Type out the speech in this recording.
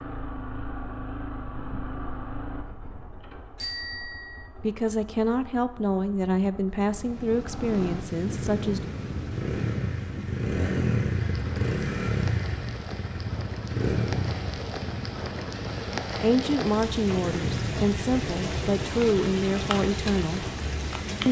Because I cannot help knowing that I have been passing through experiences such as ancient marching orders and simple but true and therefore eternal.